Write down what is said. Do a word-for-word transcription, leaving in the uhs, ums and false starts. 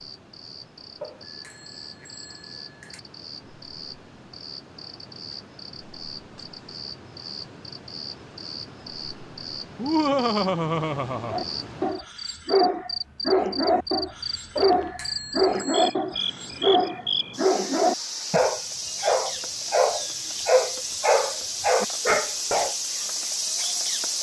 Whoa.